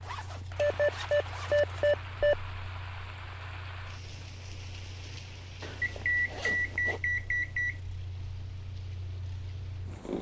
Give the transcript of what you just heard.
(no speech)